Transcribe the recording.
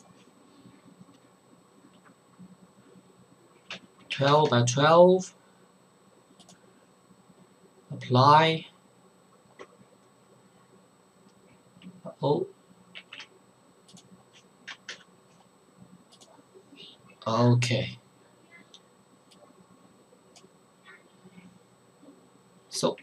12 by 12. Apply. Oh. Okay. So